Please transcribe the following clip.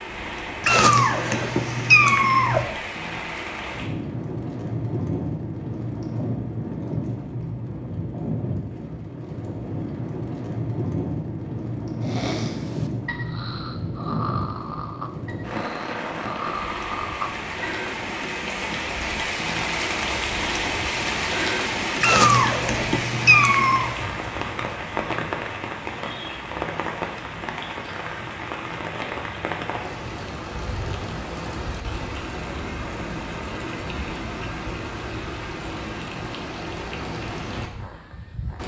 (no speech)